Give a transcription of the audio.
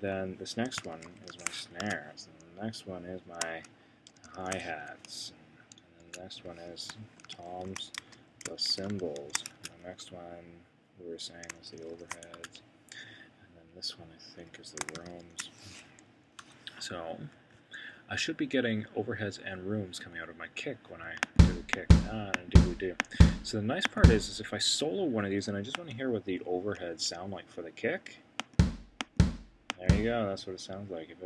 Then this next one is my snares, and the next one is my hi-hats, and then the next one is toms plus cymbals, and the next one we were saying is the overheads, and then this one I think is the rooms. So I should be getting overheads and rooms coming out of my kick when I do the kick. Do. So the nice part is if I solo one of these and I just want to hear what the overheads sound like for the kick, there you go, that's what it sounds like.